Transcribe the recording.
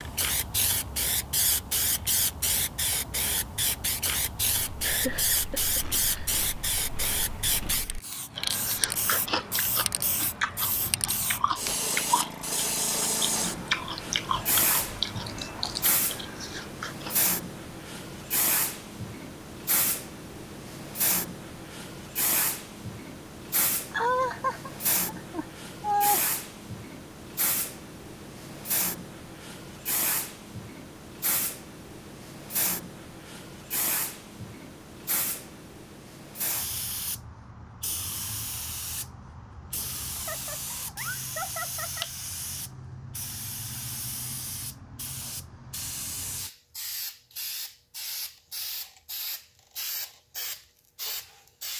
(no speech)